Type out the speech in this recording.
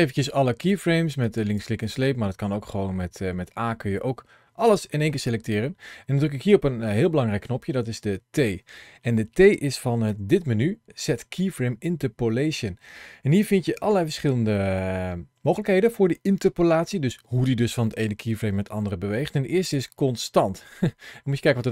Even alle keyframes met links-klik en sleep, maar dat kan ook gewoon met A kun je ook alles in één keer selecteren. En dan druk ik hier op een heel belangrijk knopje, dat is de T. En de T is van dit menu, Set Keyframe Interpolation. En hier vind je allerlei verschillende mogelijkheden voor de interpolatie. Dus hoe die dus van het ene keyframe met het andere beweegt. En de eerste is constant. Dan moet je kijken wat